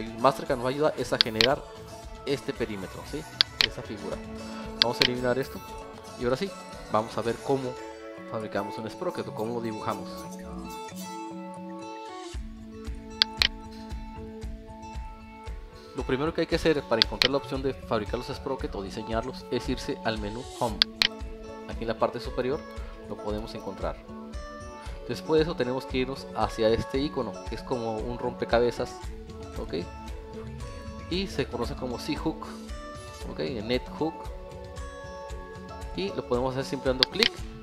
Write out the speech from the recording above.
El Mastercard nos va a ayudar es a generar este perímetro, ¿sí? Esta figura. Vamos a eliminar esto. Y ahora sí, vamos a ver cómo fabricamos un sprocket o cómo lo dibujamos. Lo primero que hay que hacer para encontrar la opción de fabricar los sprockets o diseñarlos es irse al menú Home. Aquí en la parte superior lo podemos encontrar. Después de eso tenemos que irnos hacia este icono, que es como un rompecabezas, ¿ok? Y se conoce como C-Hook, ¿ok? Net Hook. Y lo podemos hacer siempre dando clic